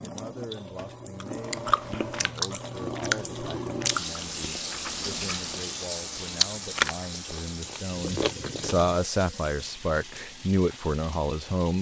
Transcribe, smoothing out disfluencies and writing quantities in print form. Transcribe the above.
Another block being made, huge and bolster all the titans of humanity within the great walls were now but lines were in the stone. Saw a sapphire spark, knew it for Norhala's home.